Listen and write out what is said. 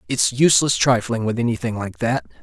It's useless trifling with anything like that.